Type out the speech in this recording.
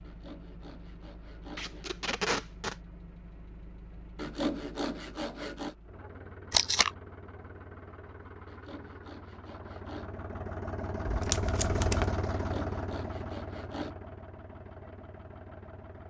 (no speech)